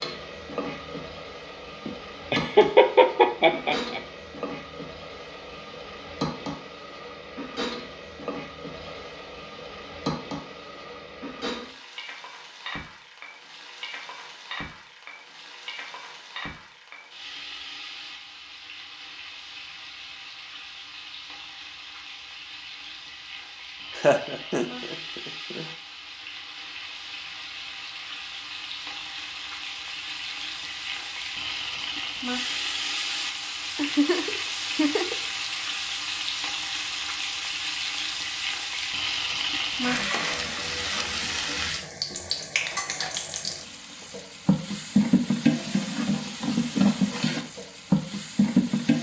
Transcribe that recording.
(no speech)